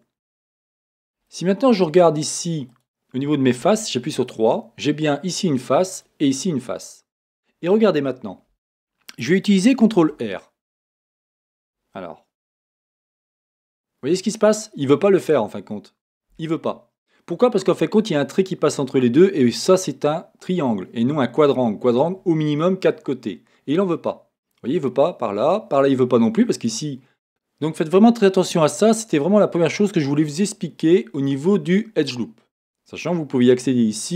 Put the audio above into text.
Si maintenant je regarde ici, au niveau de mes faces, j'appuie sur 3, j'ai bien ici une face et ici une face. Et regardez maintenant, je vais utiliser CTRL R. Alors, vous voyez ce qui se passe? Il ne veut pas le faire en fin de compte. Il ne veut pas. Pourquoi? Parce qu'en fin de compte, il y a un trait qui passe entre les deux et ça c'est un triangle et non un quadrangle. Quadrangle au minimum 4 côtés. Et il n'en veut pas. Vous voyez, il ne veut pas par là il ne veut pas non plus parce qu'ici... Donc faites vraiment très attention à ça, c'était vraiment la première chose que je voulais vous expliquer au niveau du edge loop. Sachant que vous pouvez y accéder ici.